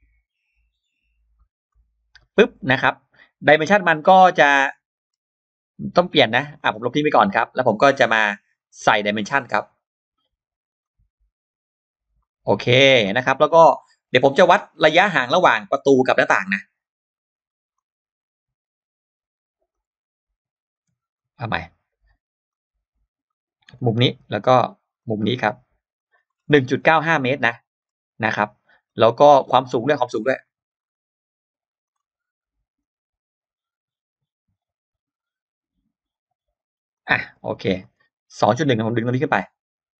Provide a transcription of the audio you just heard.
ปึ๊บนะครับดิเมนชันมันก็จะต้องเปลี่ยนนะผมลบทิ้งไปก่อนครับแล้วผมก็จะมาใส่ดิเมนชันครับโอเคนะครับแล้วก็เดี๋ยวผมจะวัดระยะห่างระหว่างประตูกับหน้าต่างนะเอาใหม่มุมนี้แล้วก็มุมนี้ครับ 1.95 เมตรนะครับแล้วก็ความสูงด้วยโอเค 2.1 ผมดึงตรงนี้ขึ้นไป